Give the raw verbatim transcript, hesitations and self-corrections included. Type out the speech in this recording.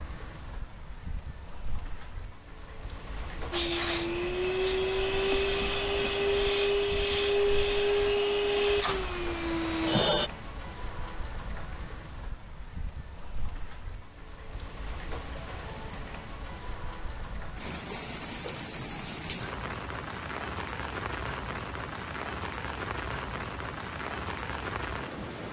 (no speech)